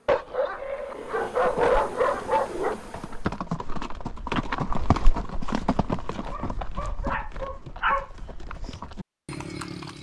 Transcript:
(no speech)